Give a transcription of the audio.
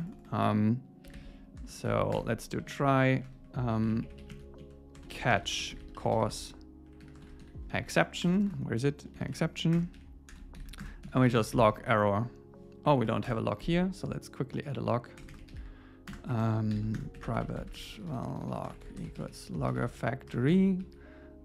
So let's do try catch cause exception. Where is it? Exception. And we just log error. Oh, we don't have a log here, so let's quickly add a log. Private log equals logger factory.